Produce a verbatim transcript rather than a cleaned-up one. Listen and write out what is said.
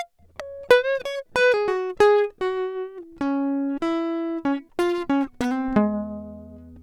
(no speech)